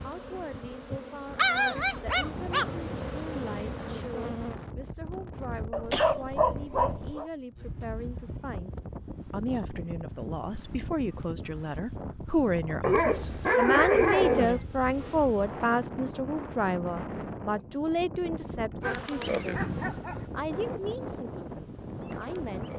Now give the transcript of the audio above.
Outwardly, so far, the encouraging moonlight shows Mr. Hoopdriver was quietly but eagerly preparing to fight. On the afternoon of the loss, before you closed your letter, who were in your arms? The manipulator sprang forward past Mr. Hoopdriver, but too late to intercept his fugitive. I didn't mean sympathy. I meant